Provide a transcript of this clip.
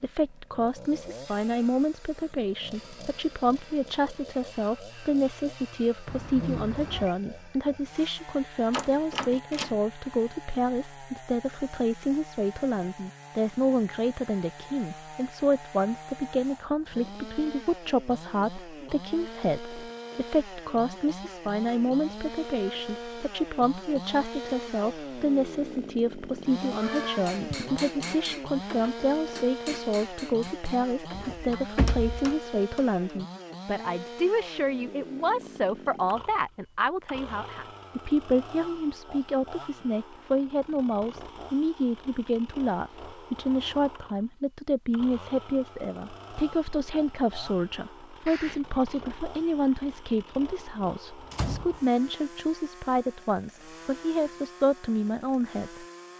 The fact caused Mrs. Joyner a moment's perturbation, but she promptly adjusted herself to the necessity of proceeding on her journey, and her decision confirmed Darrow's vague resolve to go to Paris instead of retracing his way to London. "There is no one greater than the king," and so at once there began a conflict between the woodchopper's heart and the king's head. The fact caused Mrs. Joyner a moment's perturbation, but she promptly adjusted herself to the necessity of proceeding on her journey, and her decision confirmed Darrow's vague resolve to go to Paris instead of retracing his way to London. "But I do assure you it was so for all that, and I will tell you how it happened." The people, hearing him speak out of his neck, for he had no mouth, immediately began to laugh, which in a short time led to their being as happy as ever. "Take off those handcuffs, soldier, for it is impossible for any one to escape from this house. This good man shall choose his bride at once, for he hath restored to me my own head."